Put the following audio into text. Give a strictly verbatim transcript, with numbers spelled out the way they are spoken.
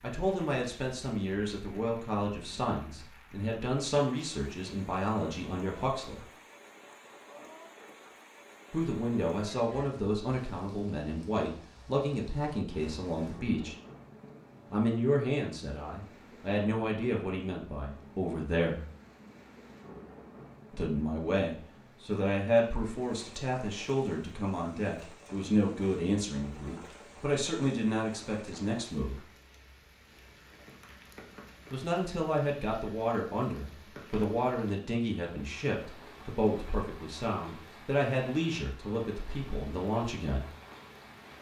I told him I had spent some years at the Royal College of Science and had done some researches in biology under Huxley. Through the window, I saw one of those unaccountable men in white lugging a packing case along the beach. "I'm in your hands," said I. I had no idea what he meant by "over there." Stood in my way, so that I had perforce to tap his shoulder to come on deck. It was no good answering the brute, but I certainly did not expect his next move. It was not until I had got the water under, for the water in the dinghy had been shipped, the boat was perfectly sound, that I had leisure to look at the people in the launch again.